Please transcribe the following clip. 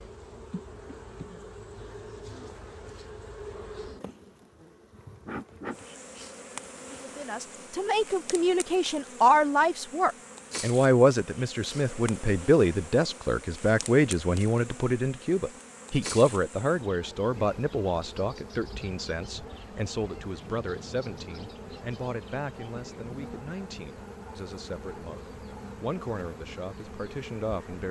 To make of communication our life's work. And why was it that Mr. Smith wouldn't pay Billy, the desk clerk, his back wages when he wanted to put it into Cuba? Pete Glover at the hardware store bought Nippewa stock at 13 cents and sold it to his brother at 17 and bought it back in less than a week at 19 as a separate loan. One corner of the shop is partitioned off and